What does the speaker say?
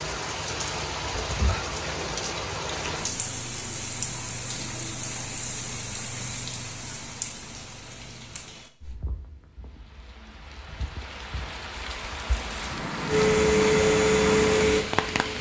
(no speech)